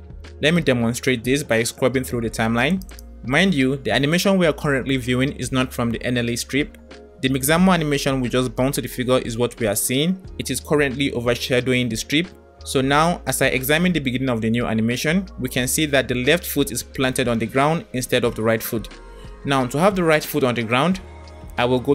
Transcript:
Let me demonstrate this by scrubbing through the timeline. Mind you, the animation we are currently viewing is not from the NLA strip. The Mixamo animation we just bound to the figure is what we are seeing. It is currently overshadowing the strip. So now, as I examine the beginning of the new animation, we can see that the left foot is planted on the ground instead of the right foot. Now, to have the right foot on the ground, I will go